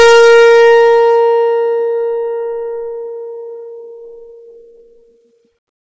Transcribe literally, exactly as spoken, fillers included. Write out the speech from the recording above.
(no speech)